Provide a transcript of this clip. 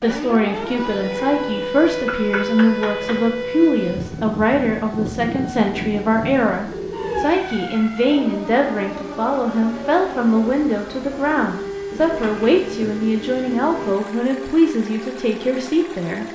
The story of Cupid and Psyche first appears in the works of Apuleius, a writer of the 2nd century of our era. Psyche, in vain endeavoring to follow him, fell from the window to the ground. "Supper waits you in the adjoining alcove when it pleases you to take your seat there."